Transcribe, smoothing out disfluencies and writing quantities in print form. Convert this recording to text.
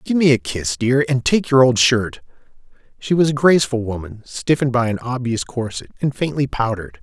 Give me a kiss, dear, and take your old shirt." She was a graceful woman, stiffened by an obvious corset and faintly powdered.